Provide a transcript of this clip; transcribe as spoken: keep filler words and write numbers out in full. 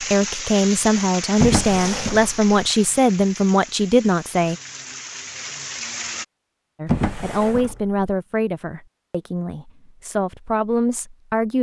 Eric came somehow to understand, less from what she said than from what she did not say. Had always been rather afraid of her. Achingly. Solved problems, argued